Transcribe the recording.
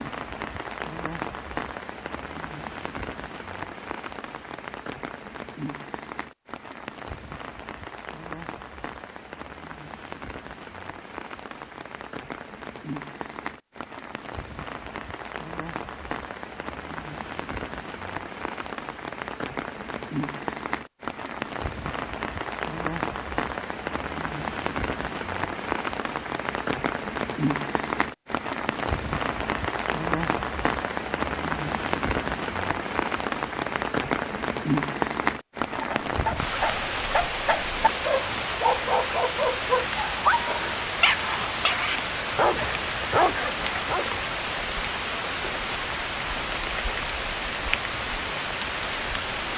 (no speech)